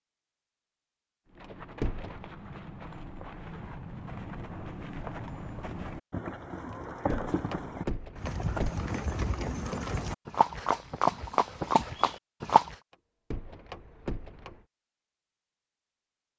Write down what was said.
(no speech)